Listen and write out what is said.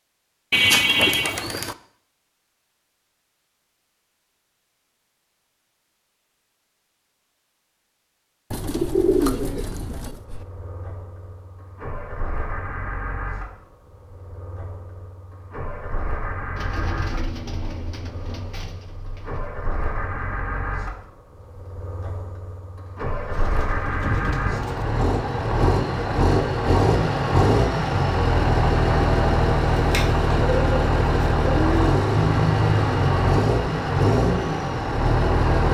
(no speech)